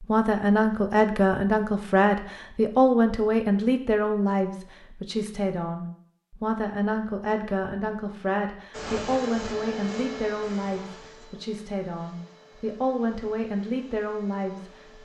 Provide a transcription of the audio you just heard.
Mother and Uncle Edgar and Uncle Fred, they all went away and lived their own lives, but she stayed on. Mother and Uncle Edgar and Uncle Fred, they all went away and lived their own lives, but she stayed on. They all went away and lived their own lives,